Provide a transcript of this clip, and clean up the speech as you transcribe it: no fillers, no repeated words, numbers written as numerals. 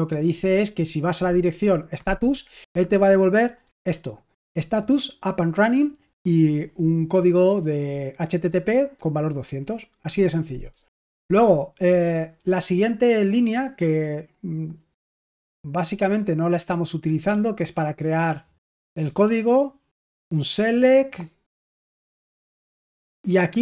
lo que le dice es que si vas a la dirección status, él te va a devolver esto, status up and running y un código de HTTP con valor 200, así de sencillo. Luego, la siguiente línea que básicamente no la estamos utilizando, que es para crear el código, un select, y aquí